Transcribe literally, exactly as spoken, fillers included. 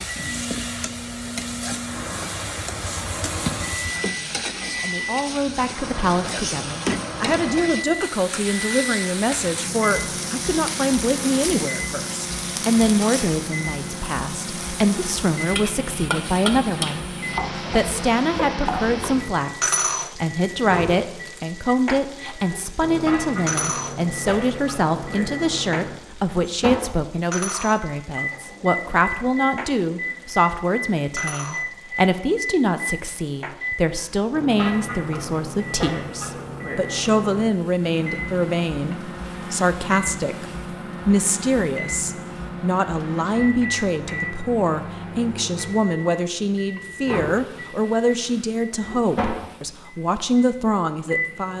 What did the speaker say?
And they all rode back to the palace together. I had a deal of difficulty in delivering your message, for I could not find Blakeney anywhere at first. And then more days and nights passed, and this rumor was succeeded by another one, that Stana had prepared some flax, and had dried it, and combed it, and spun it into linen, and sewed it herself into the shirt of which she had spoken over the strawberry beds. What craft will not do, soft words may attain, and if these do not succeed, there still remains the resource of tears. But Chauvelin remained urbane, sarcastic, mysterious, not a line betrayed to the poor, anxious woman whether she need fear or whether she dared to hope, watching the throng as it filed